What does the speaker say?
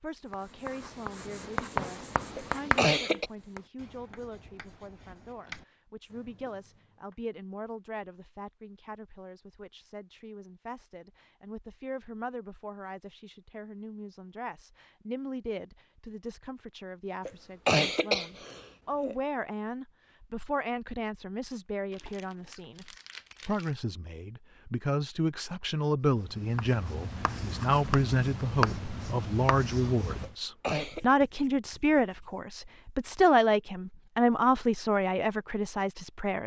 First of all, Carrie Sloane dared Ruby Gillis to climb barefoot and point in the huge old willow tree before the front door, which Ruby Gillis, albeit in mortal dread of the fat green caterpillars with which said tree was infested, and with the fear of her mother before her eyes if she should tear her new muslin dress, nimbly did, to the discomfiture of the aforesaid Carrie Sloane. "Oh, where, Anne?" Before Anne could answer, Mrs. Barry appeared on the scene. Progress is made because to exceptional ability in general is now presented the hope of large rewards. Not a kindred spirit, of course, but still I like him, and I'm awfully sorry I ever criticized his prayers.